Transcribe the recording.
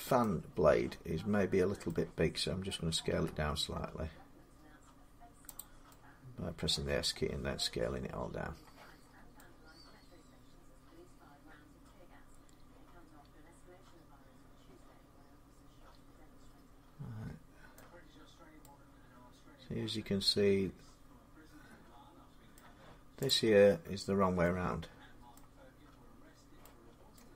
fan blade is maybe a little bit big, so I'm just going to scale it down slightly by pressing the S key and then scaling it all down. Right. So as you can see, this here is the wrong way around.